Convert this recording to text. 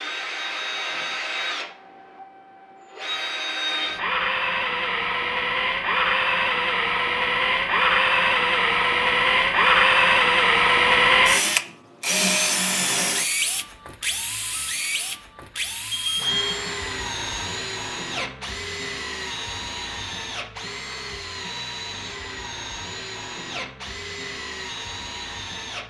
(no speech)